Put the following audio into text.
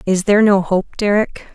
Is there no hope, Derek?